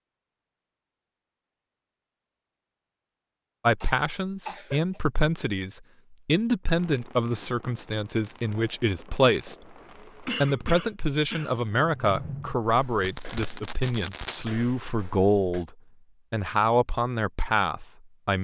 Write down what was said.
by passions and propensities independent of the circumstances in which it is placed. And the present position of America corroborates this opinion. Slew for gold, and how upon their path